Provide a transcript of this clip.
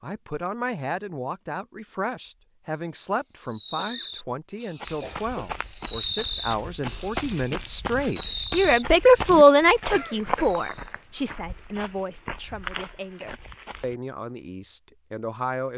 I put on my hat and walked out refreshed, having slept from 5:20 until 12, or 6 hours and 40 minutes straight. "You're a bigger fool than I took you for," she said in a voice that trembled with anger. Pennsylvania on the east, and Ohio